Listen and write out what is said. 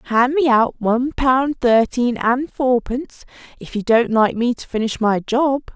Hand me out £1.13 and 4p if you don't like me to finish my job.